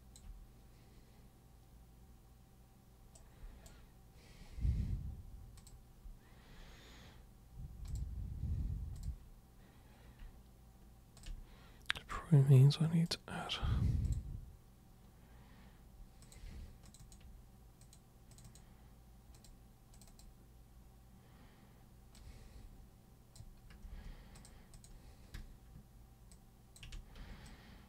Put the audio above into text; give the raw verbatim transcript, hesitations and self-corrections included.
It probably means I need to add